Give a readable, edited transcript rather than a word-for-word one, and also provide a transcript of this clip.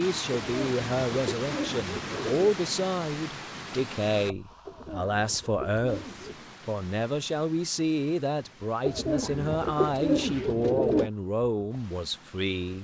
This shall be her resurrection, all beside decay. Alas for earth, for never shall we see that brightness in her eye she bore when Rome was free.